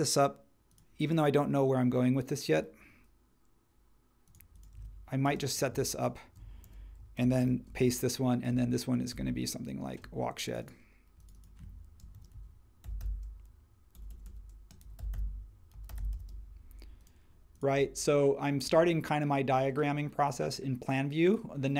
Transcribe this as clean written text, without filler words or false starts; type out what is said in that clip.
this up, even though I don't know where I'm going with this yet. I might just set this up and then paste this one, and then this one is going to be something like walk shed. Right, so I'm starting kind of my diagramming process in plan view. The